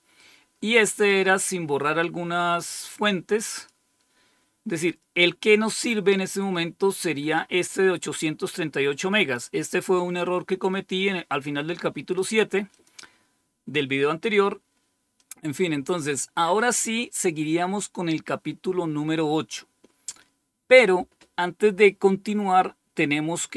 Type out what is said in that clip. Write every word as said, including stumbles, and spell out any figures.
Y este era sin borrar algunas fuentes. Es decir, el que nos sirve en este momento sería este de ochocientos treinta y ocho megas. Este fue un error que cometí en, al final del capítulo siete del video anterior. En fin, entonces, ahora sí seguiríamos con el capítulo número ocho. Pero antes de continuar, tenemos que